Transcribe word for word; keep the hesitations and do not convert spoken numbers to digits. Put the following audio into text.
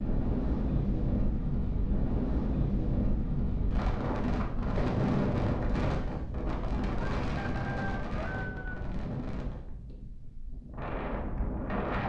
(no speech)